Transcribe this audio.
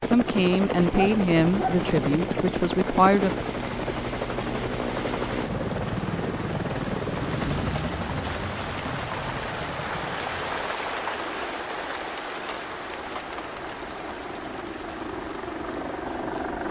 Some came and paid him the tribute which was required of